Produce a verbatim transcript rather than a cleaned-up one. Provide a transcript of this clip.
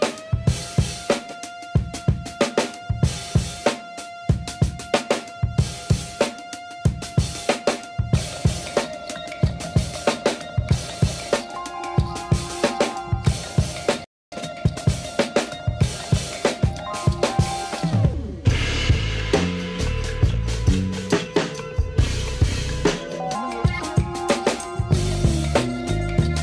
(no speech)